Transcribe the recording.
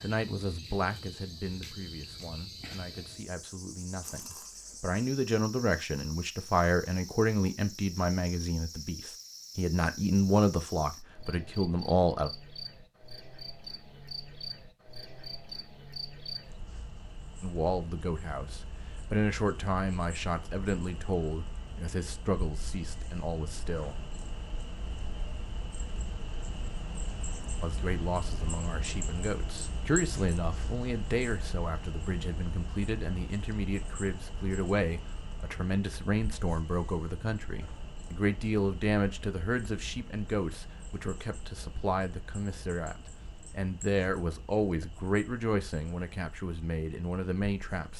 The night was as black as had been the previous one, and I could see absolutely nothing. But I knew the general direction in which to fire, and accordingly emptied my magazine at the beast. He had not eaten one of the flock, but had killed them all out. The wall of the goat house. But in a short time my shots evidently told, as his struggles ceased and all was still. Caused great losses among our sheep and goats. Curiously enough, only a day or so after the bridge had been completed and the intermediate cribs cleared away, a tremendous rainstorm broke over the country. A great deal of damage to the herds of sheep and goats which were kept to supply the commissariat, and there was always great rejoicing when a capture was made in one of the many traps